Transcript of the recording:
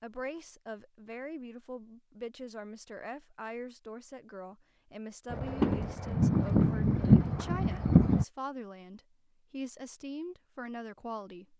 A brace of very beautiful bitches are Mr. F. Ayers, Dorset Girl, and Miss W. Easton's Oakford Queen. China, his fatherland. He is esteemed for another quality.